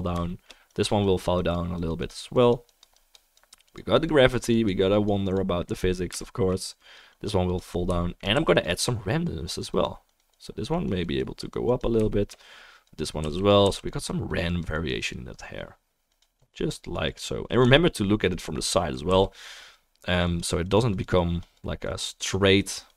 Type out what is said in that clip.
down. This one will fall down a little bit as well. We got the gravity, we gotta wonder about the physics, of course. This one will fall down, and I'm gonna add some randomness as well. So this one may be able to go up a little bit. This one as well, so we got some random variation in that hair. Just like so. And remember to look at it from the side as well. So it doesn't become like a straight